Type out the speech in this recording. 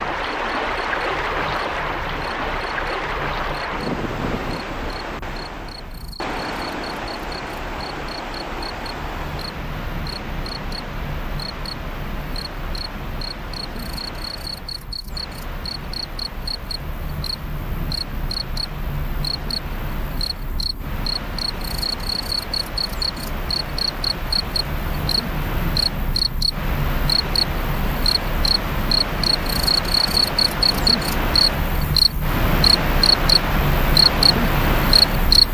(no speech)